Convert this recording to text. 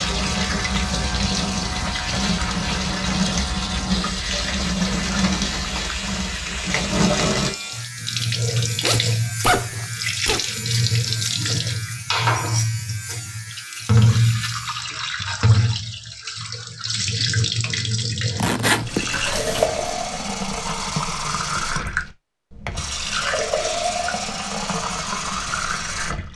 (no speech)